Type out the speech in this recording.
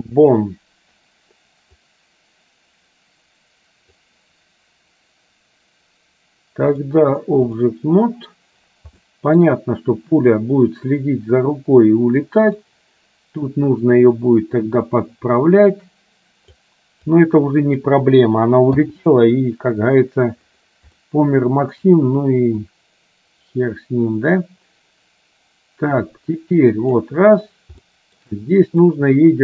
Bun. Когда Object Mode, понятно, что пуля будет следить за рукой и улетать. Тут нужно ее будет тогда подправлять. Но это уже не проблема. Она улетела и, как говорится, помер Максим, ну и хер с ним, да? Так, теперь вот раз. Здесь нужно ей